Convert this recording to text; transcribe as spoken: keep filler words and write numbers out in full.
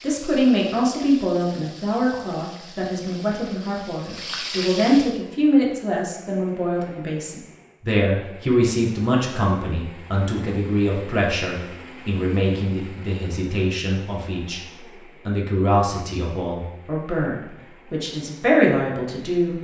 This pudding may also be boiled in a flour cloth that has been wetted in hot water. It will then take a few minutes less than when boiled in a basin. There he received much company and took a degree of pleasure in remaking the, the hesitation of each, and the curiosity of all, or burn, which it is very liable to do